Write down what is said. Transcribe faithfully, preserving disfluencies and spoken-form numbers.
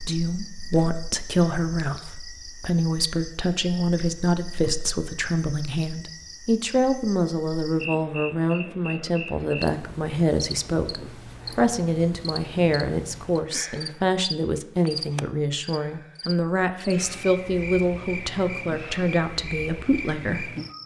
"Do you want to kill her, Ralph?" Penny whispered, touching one of his knotted fists with a trembling hand. He trailed the muzzle of the revolver round from my temple to the back of my head as he spoke, pressing it into my hair in its course in a fashion that was anything but reassuring. And the rat-faced, filthy little hotel clerk turned out to be a bootlegger.